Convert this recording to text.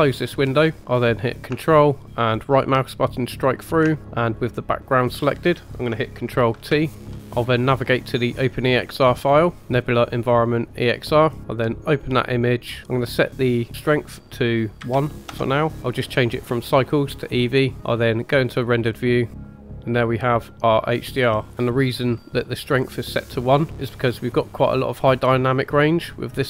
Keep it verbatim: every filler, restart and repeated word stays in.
close this window, I'll then hit Control and right mouse button strike through, and with the background selected, I'm going to hit Control T. I'll then navigate to the OpenEXR file, Nebula Environment E X R. I'll then open that image. I'm going to set the strength to one for now. I'll just change it from cycles to E V. I'll then go into a rendered view, and there we have our H D R. And the reason that the strength is set to one is because we've got quite a lot of high dynamic range with this